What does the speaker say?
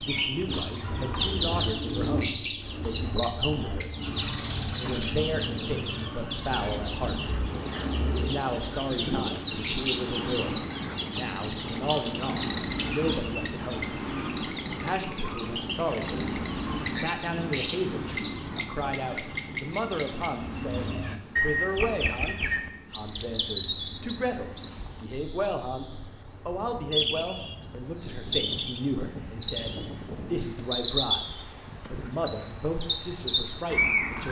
This new wife had 2 daughters of her own that she brought home with her. They were fair in face, but foul at heart. It was now a sorry time for the dear little girl, now, when all were gone, and nobody left at home. The passion fritter went sorrowfully home, sat down under the hazel tree, and cried out. The mother of Hans said, "Whither away, Hans?" Hans answered, "To Gretel." "Behave well, Hans." "Oh, I'll behave well." Then looked at her face, he knew her, and said, "This is the right bride." But the mother and both the sisters were frightened, and